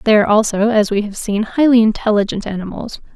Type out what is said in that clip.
They are also, as we have seen, highly intelligent animals.